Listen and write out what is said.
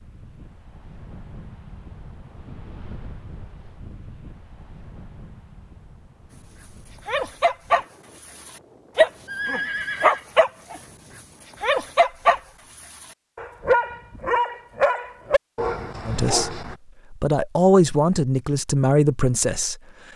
But I always wanted Nicholas to marry the princess.